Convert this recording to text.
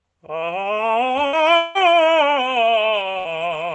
(no speech)